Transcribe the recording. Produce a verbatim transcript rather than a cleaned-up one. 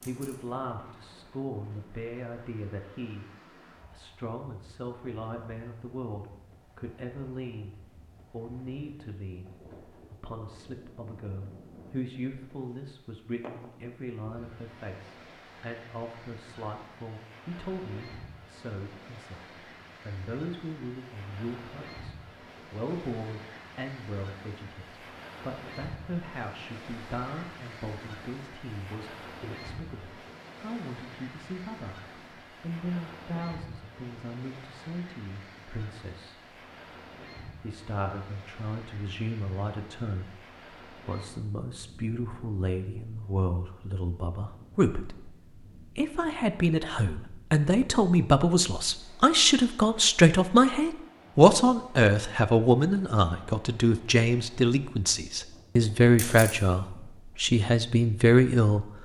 He would have laughed to scorn the bare idea that he, a strong and self-reliant man of the world, could ever lean, or need to lean, upon a slip of a girl, whose youthfulness was written in every line of her face, and of her slight form. He told me so himself. And those were women of real types, well born and well educated. But that her house should be barred and bolted against him was inexplicable. I wanted you to see other, and there are thousands of things I meant to say to you, Princess. He started and tried to resume a lighter tone. Was the most beautiful lady in the world, little Bubba. Rupert, if I had been at home and they told me Bubba was lost, I should have gone straight off my head. What on earth have a woman and I got to do with James' delinquencies? He is very fragile. She has been very ill